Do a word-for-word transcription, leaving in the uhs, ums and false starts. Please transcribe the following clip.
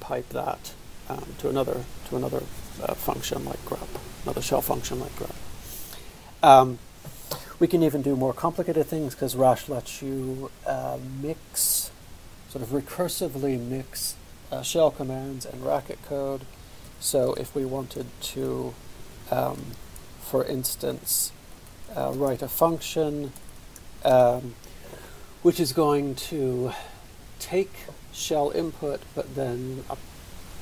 pipe that um, to another to another uh, function like grep, another shell function like grep. Um, we can even do more complicated things because Rash lets you uh, mix, sort of recursively mix uh, shell commands and racket code. So if we wanted to, um, for instance, uh, write a function um, which is going to take shell input but then uh,